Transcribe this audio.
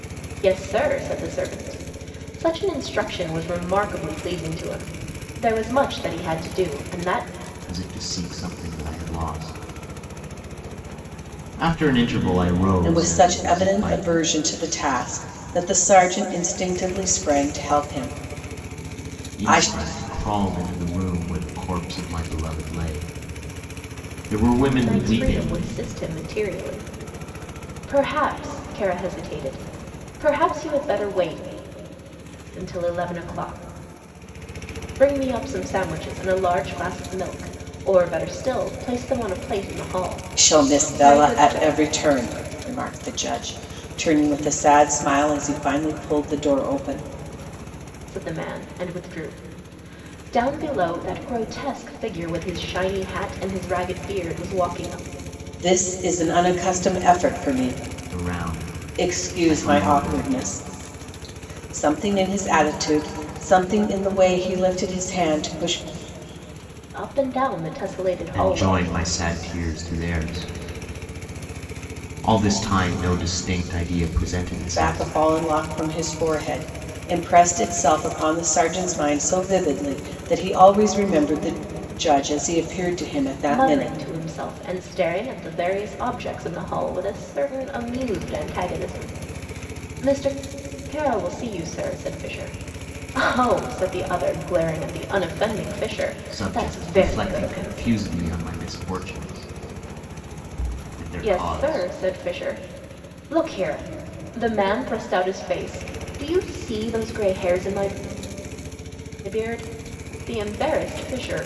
"Yes, sir," said the servant. Such an instruction was remarkably pleasing to him. There was much that he had to do, and that... as if to seek something that I had lost. After an interval I rose... and with such evident aversion to the task that the sergeant instinctively sprang to help him. I crawled into the room where the corpse of my beloved lay. There were women weeping. Would assist him materially. Perhaps, Kara hesitated, perhaps you had better wait until 11 o'clock. Bring me up some sandwiches and a large glass of milk, or better still, place them on a plate in the hall. She'll miss Bella at every turn, remarked the judge, turning with a sad smile as he finally pulled the door open. Said the man, and withdrew. Down below, that grotesque figure with his shiny hat and his ragged beard was walking up. This is an unaccustomed effort for me. Around. Excuse my awkwardness. Something in his attitude, something in the way he lifted his hand to push up and down the tessellated hallway. And joined my sad tears to theirs. All this time, no distinct idea presented itself. Back a fallen lock from his forehead impressed itself upon the sergeant's mind so vividly that he always remembered the judge as he appeared to him at that minute. To himself and staring at the various objects in the hall with a certain amused antagonism. "Mr. Kara will see you, sir," said Fisher. "Oh," said the other, glaring at the unoffending Fisher. "That's very reflecting confusedly on my misfortunes. Yes, sir," said Fisher. "Look here." The man thrust out his face. "Do you see those gray hairs in my beard?" The embarrassed Fisher